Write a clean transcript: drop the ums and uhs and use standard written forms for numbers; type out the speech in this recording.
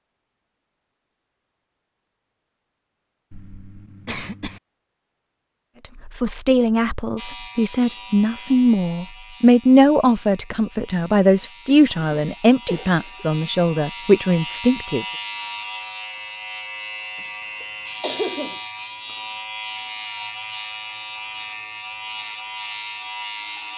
For stealing apples. He said nothing more, made no offer to comfort her by those futile and empty pats on the shoulder which were instinctive.